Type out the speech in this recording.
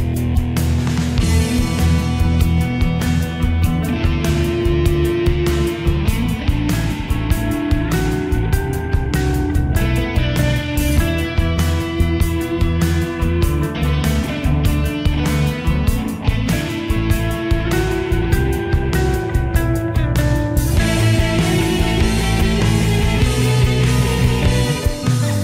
(no speech)